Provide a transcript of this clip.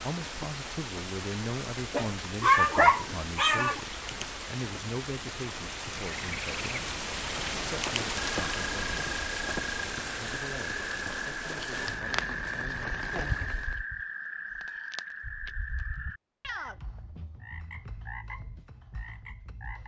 Almost positively were there no other forms of insect life upon these glaciers, and there was no vegetation to support insect life, except microscopic organisms. Nevertheless, speculative intelligence and habitat